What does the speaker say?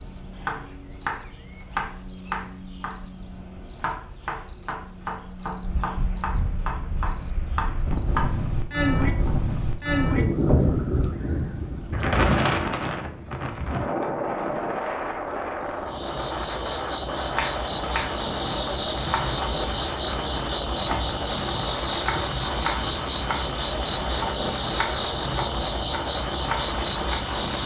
(no speech)